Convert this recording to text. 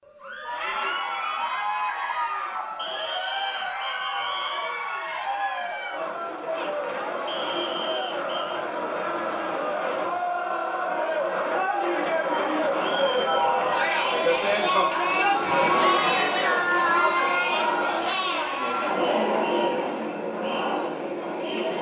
(no speech)